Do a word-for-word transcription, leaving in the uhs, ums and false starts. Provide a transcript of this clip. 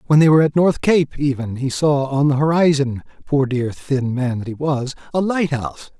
When they were at North Cape, even, he saw on the horizon, poor dear thin man that he was, a lighthouse,